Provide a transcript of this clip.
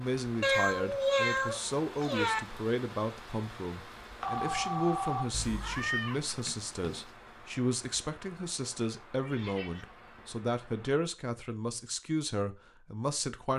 amazingly tired, and it was so odious to parade about the pump room. And if she moved from her seat, she should miss her sisters. She was expecting her sisters every moment, so that her dearest Catherine must excuse her and must sit quietly